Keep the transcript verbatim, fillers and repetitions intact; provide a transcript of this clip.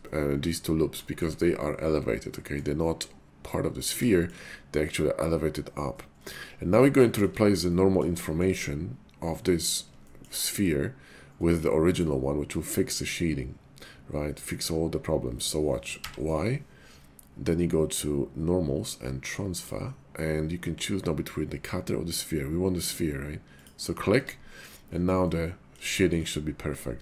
uh, these two loops because they are elevated, okay? They're not part of the sphere, they're actually elevated up. And now we're going to replace the normal information of this sphere with the original one, which will fix the shading, right? Fix all the problems. So watch, Y, then you go to normals and transfer, and you can choose now between the cutter or the sphere. We want the sphere, right? So click, and now the shading should be perfect.